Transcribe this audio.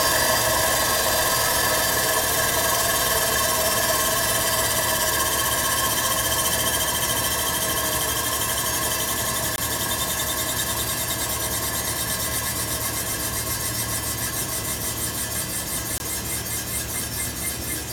(no speech)